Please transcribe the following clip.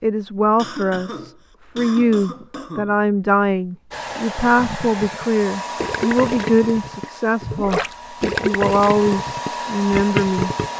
It is well for us, for you, that I am dying. Your path will be clear. You will be good and successful if you will always remember me.